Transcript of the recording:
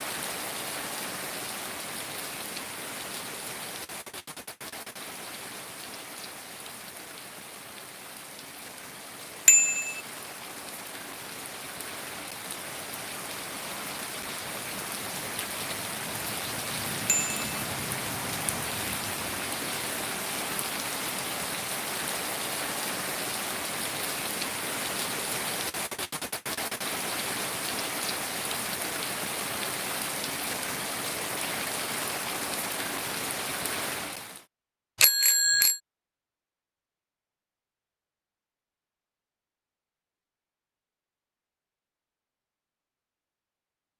(no speech)